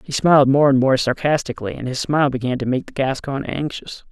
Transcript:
He smiled more and more sarcastically, and his smile began to make the Gascon anxious.